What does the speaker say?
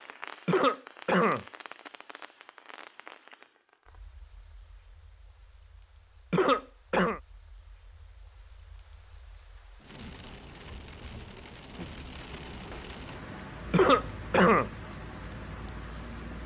(no speech)